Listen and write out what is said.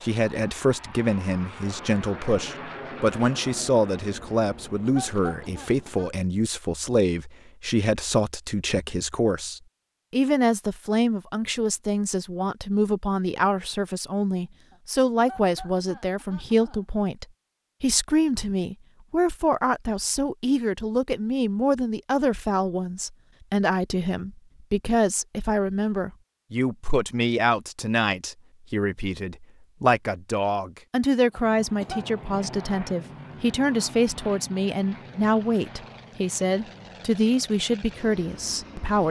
She had at first given him his gentle push, but when she saw that his collapse would lose her a faithful and useful slave, she had sought to check his course. Even as the flame of unctuous things is wont to move upon the outer surface only, so likewise was it there from heel to point. He screamed to me, "Wherefore art thou so eager to look at me more than the other foul ones?" And I to him, "Because, if I remember—" "You put me out tonight," he repeated, "like a dog." Unto their cries my teacher paused attentive. He turned his face towards me, and "Now wait," he said. "To these we should be courteous. Power